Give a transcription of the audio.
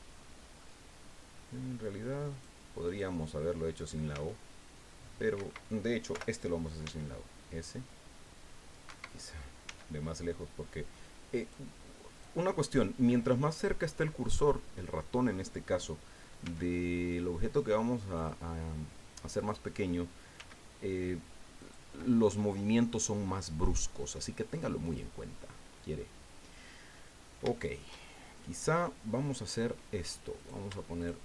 En realidad podríamos haberlo hecho sin la O, pero de hecho este lo vamos a hacer sin la O. S, quizá de más lejos, porque una cuestión, mientras más cerca está el cursor, el ratón en este caso, del objeto que vamos a hacer más pequeño, los movimientos son más bruscos, así que téngalo muy en cuenta. Ok, quizá vamos a hacer esto, vamos a poner